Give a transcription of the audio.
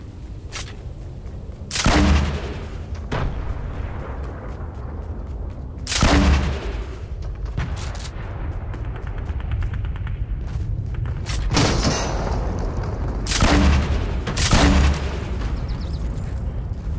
(no speech)